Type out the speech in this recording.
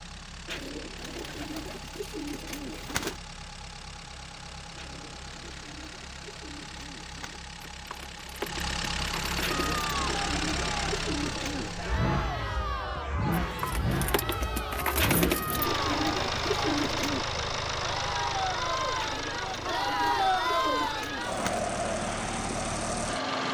(no speech)